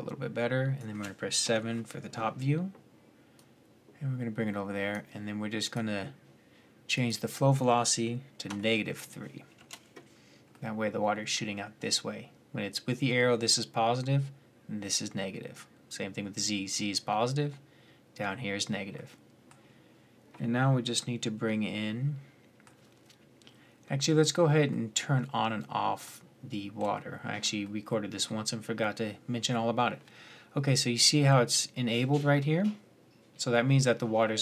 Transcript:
a little bit better, and then we're going to press 7 for the top view, and we're going to bring it over there, and then we're just going to change the flow velocity to -3. That way the water is shooting out this way. When it's with the arrow, this is positive, and this is negative. Same thing with the Z. Z is positive, down here is negative. And now we just need to bring in, actually let's go ahead and turn on and off the water. I actually recorded this once and forgot to mention all about it. Okay, so you see how it's enabled right here? So that means that the water's